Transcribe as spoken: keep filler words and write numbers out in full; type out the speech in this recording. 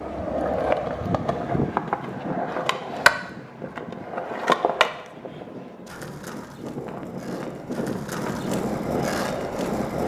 (no speech)